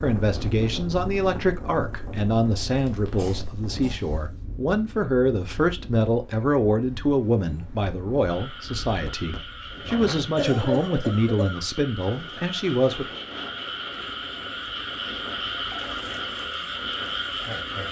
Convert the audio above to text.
investigations on the electric arc and on the sand ripples of the seashore won for her the first medal ever awarded to a woman by the Royal Society. She was as much at home with the needle and the spindle as she was with